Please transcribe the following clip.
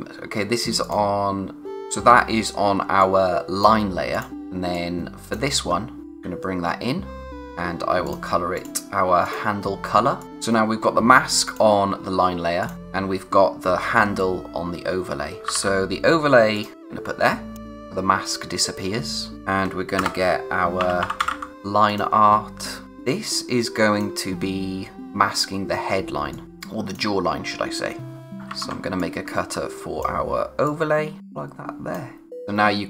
Okay, this is on, so that is on our line layer. And then for this one, I'm going to bring that in and I will colour it our handle colour. So now we've got the mask on the line layer and we've got the handle on the overlay. So the overlay, I'm going to put there, the mask disappears, and we're going to get our line art. This is going to be masking the headline, or the jawline should I say. So I'm going to make a cutter for our overlay, like that there. So now you